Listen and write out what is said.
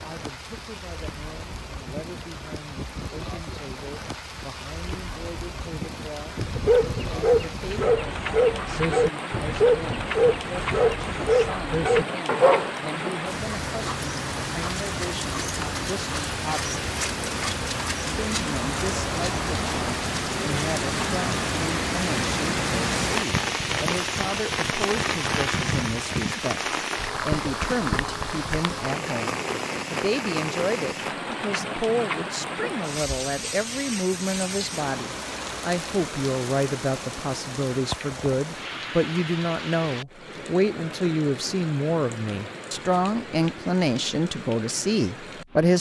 I've been tickled by the hand and letter behind the open table, behind the embroidered tablecloth, and the and we have been accustomed to paying their vision of distant objects. Thinking this like we have a friend named Emerson O.C., and his father opposed his wishes in this respect, and determined to keep him at home. The baby enjoyed it, because the pole would spring a little at every movement of his body. I hope you are right about the possibilities for good, but you do not know. Wait until you have seen more of me. Strong inclination to go to sea, but his